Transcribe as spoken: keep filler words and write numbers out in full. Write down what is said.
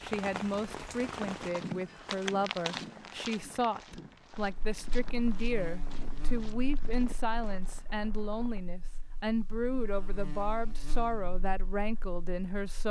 she had most frequented with her lover, she sought, like the stricken deer, to weep in silence and loneliness, and brood over the barbed sorrow that rankled in her soul.